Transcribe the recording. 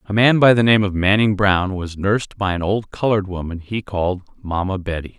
A man by the name of Manning Brown was nursed by an old colored woman he called Mama Betty.